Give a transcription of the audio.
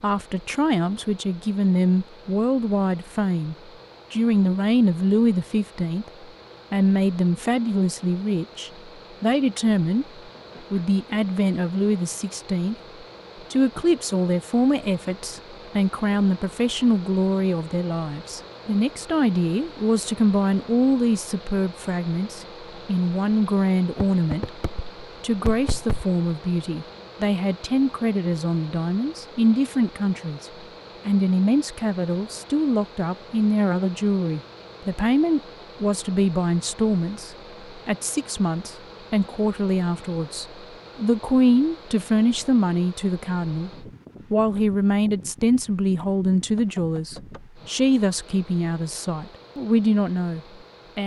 after triumphs which had given them worldwide fame during the reign of Louis XV and made them fabulously rich, they determined, with the advent of Louis XVI, to eclipse all their former efforts and crown the professional glory of their lives. The next idea was to combine all these superb fragments in one grand ornament to grace the form of beauty. They had 10 creditors on the diamonds in different countries, and an immense capital still locked up in their other jewellery. The payment was to be by instalments, at 6 months and quarterly afterwards. The Queen to furnish the money to the Cardinal, while he remained ostensibly holden to the jewellers, she thus keeping out of sight. We do not know.